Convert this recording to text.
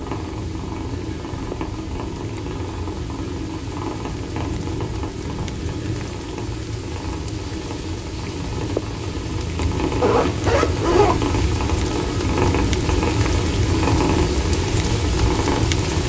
(no speech)